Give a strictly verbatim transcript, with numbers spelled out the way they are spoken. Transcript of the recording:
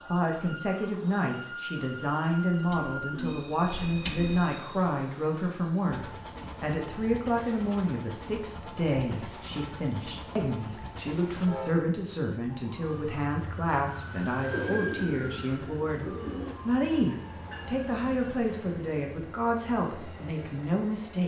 Five consecutive nights she designed and modeled until the watchman's midnight cry drove her from work, and at three o'clock in the morning of the sixth day she finished. She looked from servant to servant until, with hands clasped and eyes full of tears, she implored, "Marie, take the higher place for the day, and with God's help, make no mistake."